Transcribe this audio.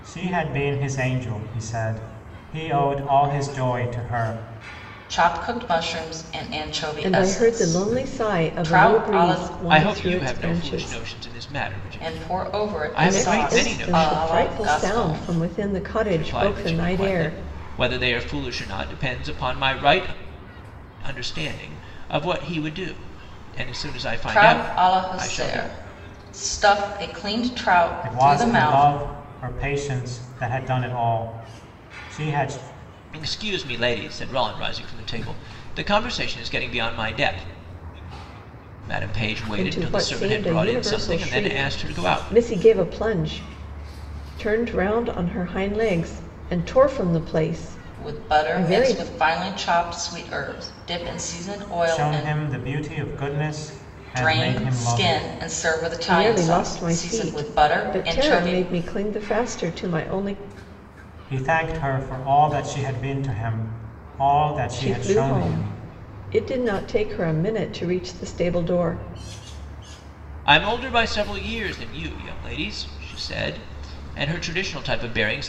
She had been his angel, he said. He owed all his joy to her. Chopped cooked mushrooms and anchovy and essence. I heard the lonely sigh of a breeze. I hope you have no foolish notions in this matter, Richard. And pour over it the sauce. And the frightful sound from within the cottage broke the night air. Whether they are foolish or not depends upon my right understanding of what he would do. And as soon as I find out, I shall do. Stuff a cleaned trout through the mouth. It was love or patience that had done it all. She had... Excuse me, ladies, said Roland, rising from the table. The conversation is getting beyond my depth. Madame Page waited until the servant had brought in something and then asked her to go out. Missy gave a plunge, turned round on her hind legs, and tore from the place. With butter mixed with finely chopped sweet herbs, dip in seasoned oil and him the beauty of goodness. Drain, skin, and serve with Italian sauce, seasoned with butter and terror made me cling the faster to my only... He thanked her for all that she had been to him, all that she had shown him. It did not take her a minute to reach the stable door. I'm older by several years than you, young ladies, she said, and her traditional type of bearing